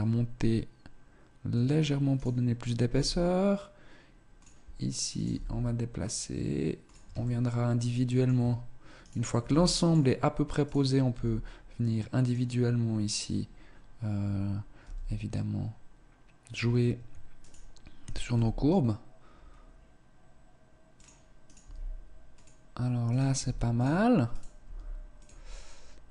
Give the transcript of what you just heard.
Monter légèrement pour donner plus d'épaisseur. Ici, on va déplacer. On viendra individuellement. Une fois que l'ensemble est à peu près posé, on peut venir individuellement ici, évidemment, jouer sur nos courbes. Alors là, c'est pas mal.